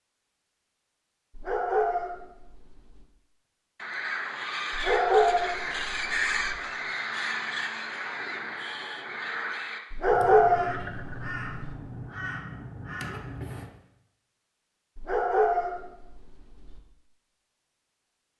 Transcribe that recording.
(no speech)